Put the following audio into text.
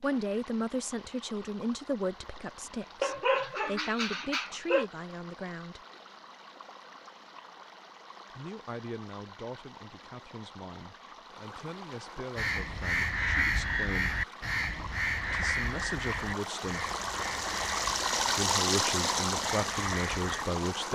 One day, the mother sent her children into the wood to pick up sticks. They found a big tree lying on the ground. A new idea now darted into Catherine's mind, and turning a spear at her friend, she exclaimed, "'Tis a messenger from Woodston." Then her wishes and the flattering measures by which